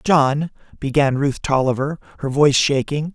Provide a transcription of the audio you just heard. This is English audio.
John, began Ruth Tolliver, her voice shaking,